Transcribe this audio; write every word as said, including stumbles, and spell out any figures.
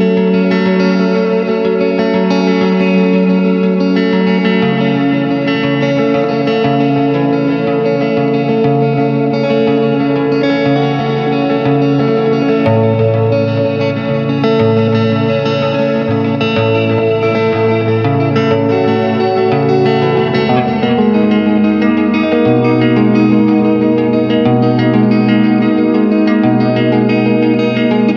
(no speech)